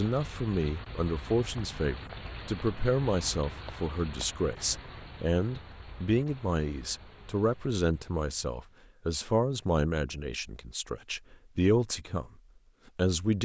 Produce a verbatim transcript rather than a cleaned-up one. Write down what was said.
enough for me, under fortune's favour, to prepare myself for her disgrace, and, being at my ease, to represent to myself, as far as my imagination can stretch, the ill to come, as we